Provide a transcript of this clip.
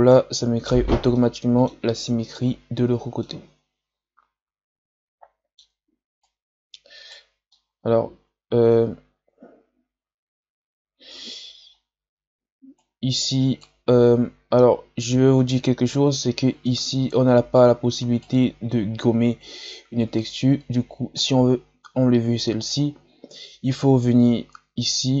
Là, ça me crée automatiquement la symétrie de l'autre côté. Alors, ici, alors je vais vous dire quelque chose, c'est que ici on n'a pas la possibilité de gommer une texture. Du coup, si on veut enlever celle-ci, il faut venir ici